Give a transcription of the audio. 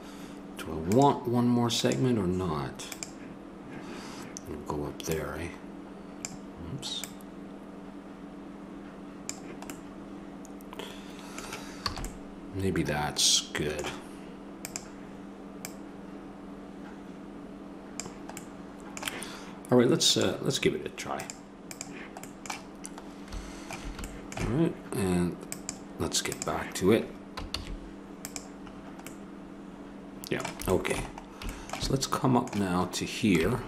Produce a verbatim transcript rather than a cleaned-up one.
Do I want one more segment or not? I'll go up there, eh? Oops. Maybe that's good. All right, let's uh, let's give it a try. All right, and let's get back to it. Yeah, okay. So let's come up now to here.